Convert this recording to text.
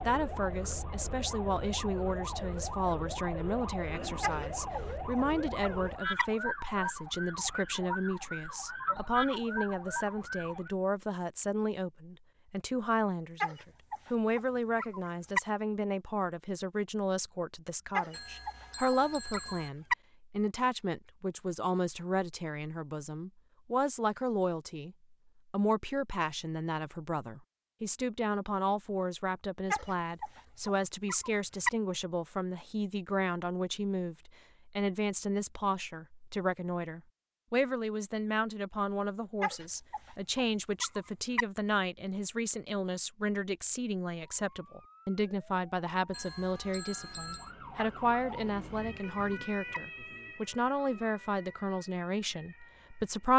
That of Fergus, especially while issuing orders to his followers during a military exercise, reminded Edward of a favorite passage in the description of Emetrius. Upon the evening of the 7th day, the door of the hut suddenly opened, and 2 Highlanders entered, whom Waverley recognized as having been a part of his original escort to this cottage. Her love of her clan, an attachment which was almost hereditary in her bosom, was, like her loyalty, a more pure passion than that of her brother. He stooped down upon all fours, wrapped up in his plaid, so as to be scarce distinguishable from the heathy ground on which he moved, and advanced in this posture to reconnoitre. Waverley was then mounted upon one of the horses, a change which the fatigue of the night and his recent illness rendered exceedingly acceptable, and dignified by the habits of military discipline, had acquired an athletic and hardy character, which not only verified the colonel's narration, but surprised